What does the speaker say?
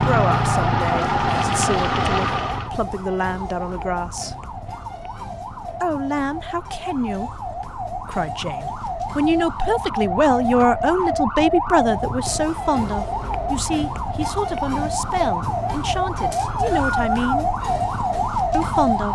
Grow up someday, said Scylla bitterly, plumping the lamb down on the grass. Oh, lamb, how can you? Cried Jane. When you know perfectly well you're our own little baby brother that we're so fond of. You see, he's sort of under a spell, enchanted. You know what I mean. So fond of.